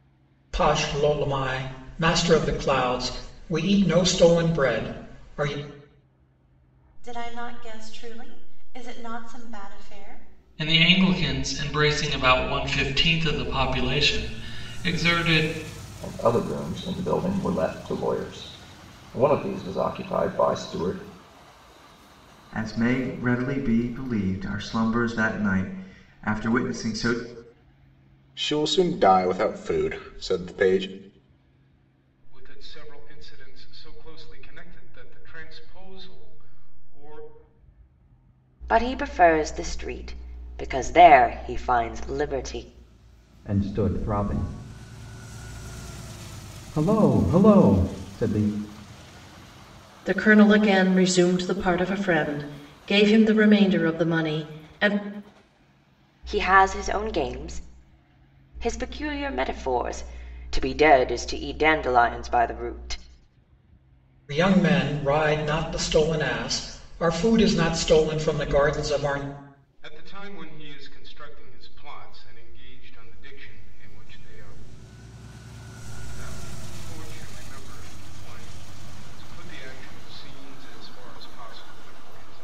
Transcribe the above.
Pashlolomai, master of the clouds, we eat no stolen bread. Are you... Did I not guess truly? Is it not some bad affair? And the Anglicans, embracing about 1/15 of the population, exerted... And other rooms in the building were left to lawyers. One of these was occupied by Stuart. As may readily be believed, our slumbers that night, after witnessing so... She will soon die without food, said the page. With its several incidents so closely connected that the transposal, or... But he prefers the street, because there he finds liberty. And stood throbbing. Hello, hello, said the colonel again resumed the part of a friend, gave him the remainder of the money, and... He has his own games, his peculiar metaphors. To be dead is to eat dandelions by the root. Young men, ride not the stolen ass. Our food is not stolen from the gardens of our... At the time when he is constructing his plots and engaged on the diction in which they are... Now, poets should remember, one, to put the actual scenes as far as possible